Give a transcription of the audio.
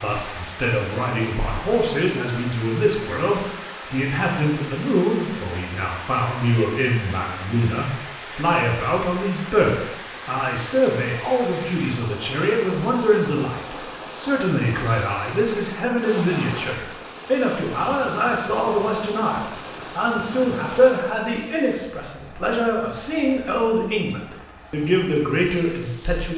Thus, instead of riding upon horses, as we do in this world, the inhabitants of the moon (for we now found we were in Mare Luna) fly about on these birds. I survey all the beauties of the chariot with wonder and delight. Certainly, cried I, this is heaven in miniature. In a few hours I saw the Western Isles, and soon after had the inexpressible pleasure of seeing Old England. To give the greater impetuosity